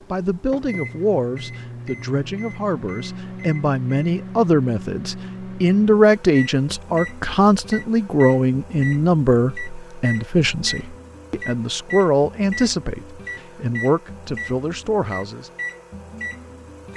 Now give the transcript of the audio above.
by the building of wharves, the dredging of harbors, and by many other methods, indirect agents are constantly growing in number and efficiency. And the squirrel anticipate and work to fill their storehouses